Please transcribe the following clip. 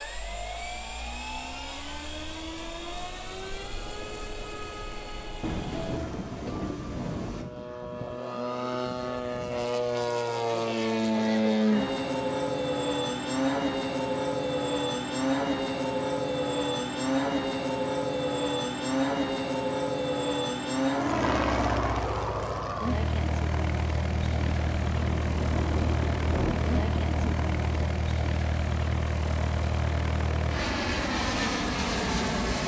(no speech)